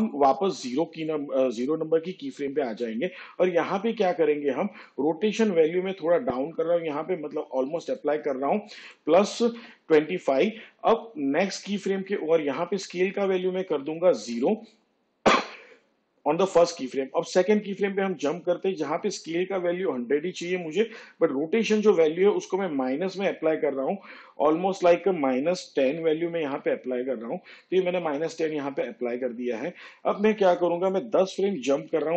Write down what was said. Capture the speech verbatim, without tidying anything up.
वापस जीरो की number zero number की की फ्रेम पे आ जाएंगे और यहाँ पे क्या करेंगे, हम रोटेशन वैल्यू में थोड़ा डाउन कर रहा हूँ यहाँ पे, मतलब ऑलमोस्ट अप्लाई कर रहा हूँ प्लस ट्वेंटी फाइव। अब नेक्स्ट की फ्रेम के और यहाँ पे स्केल का वैल्यू मैं कर दूंगा जीरो ऑन द फर्स्ट की फ्रेम। अब सेकंड की फ्रेम पे हम जंप करते हैं, जहां पे स्केल का वैल्यू हंड्रेड ही चाहिए मुझे, बट रोटेशन जो वैल्यू है उसको मैं माइनस में अप्लाई कर रहा हूँ, almost like minus ten value में यहाँ पे अप्लाई कर रहा हूँ। तो ये मैंने माइनस टेन यहाँ पे अप्लाई कर दिया है। अब मैं क्या करूंगा, मैं दस फ्रेम जंप कर रहा हूँ